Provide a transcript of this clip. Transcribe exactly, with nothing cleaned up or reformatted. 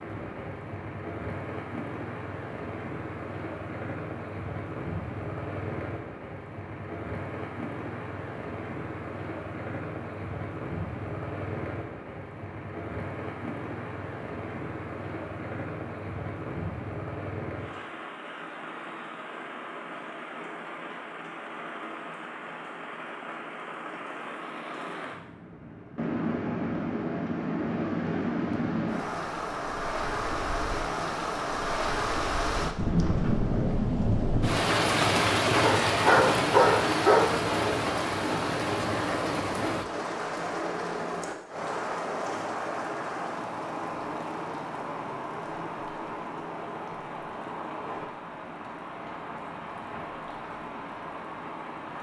(no speech)